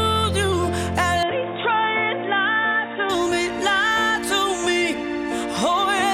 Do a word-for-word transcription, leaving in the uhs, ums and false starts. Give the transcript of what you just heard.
(no speech)